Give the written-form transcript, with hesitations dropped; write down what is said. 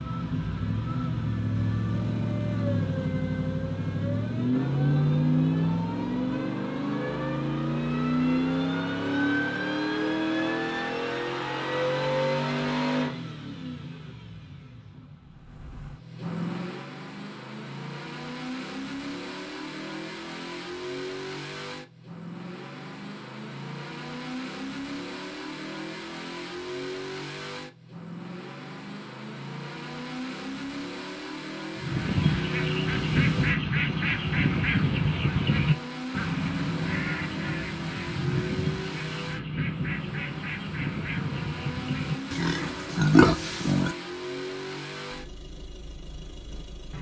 (no speech)